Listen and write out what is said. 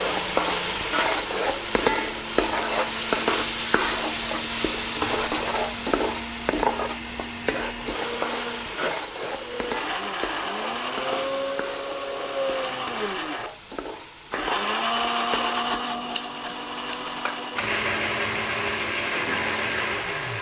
(no speech)